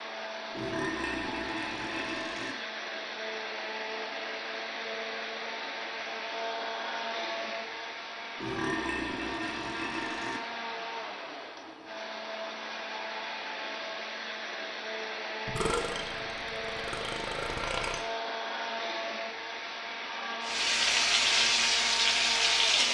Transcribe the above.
(no speech)